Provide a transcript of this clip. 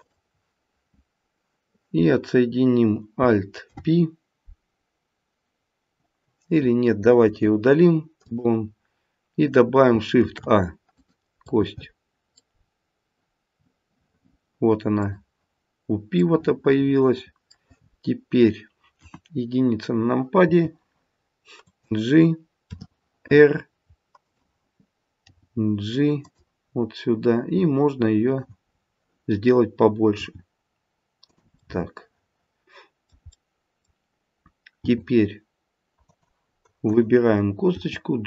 И отсоединим Alt-P. Или нет, давайте удалим. И добавим Shift-A. Кость. Вот она. У пивота появилась. Теперь единица на нампаде. G, R, G. Вот сюда. И можно ее сделать побольше. Так. Теперь выбираем косточку